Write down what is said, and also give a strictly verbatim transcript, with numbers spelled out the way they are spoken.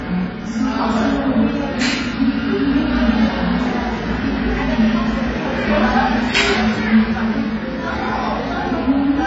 (no speech)